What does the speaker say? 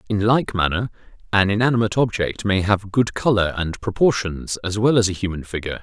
In like manner, an inanimate object may have good color and proportions as well as a human figure.